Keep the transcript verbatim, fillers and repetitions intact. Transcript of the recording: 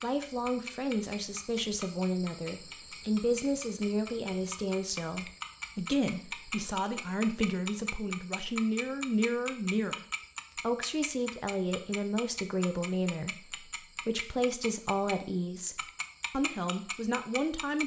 Lifelong friends are suspicious of one another, and business is nearly at a standstill. Again, he saw the iron figure of his opponent rushing nearer, nearer, nearer. Oakes received Elliott in a most agreeable manner, which placed us all at ease. On the helm was not one time